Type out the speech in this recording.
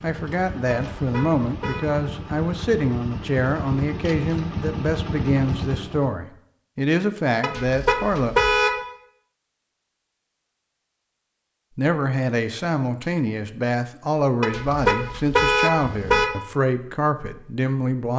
I forgot that for the moment because I was sitting on the chair on the occasion that best begins this story. It is a fact that Carlo never had a simultaneous bath all over his body since his childhood. A frayed carpet, dimly blotched